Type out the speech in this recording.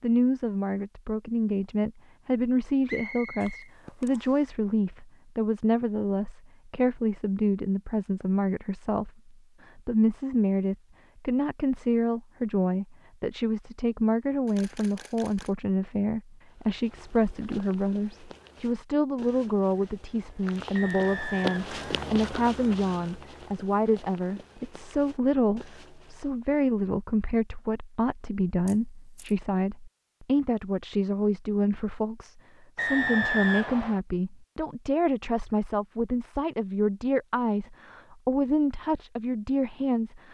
The news of Margaret's broken engagement had been received at Hillcrest with a joyous relief that was nevertheless carefully subdued in the presence of Margaret herself. But Mrs. Merideth could not conceal her joy that she was to take Margaret away from the whole unfortunate affair, as she expressed it to her brothers. She was still the little girl with the teaspoon and the bowl of sand, and the chasm yawned as wide as ever. "It's so little, so very little compared to what ought to be done," she sighed. "Ain't that what she's always doin' for folks? Something to make 'em happy. Don't dare to trust myself within sight of your dear eyes, or within touch of your dear hands,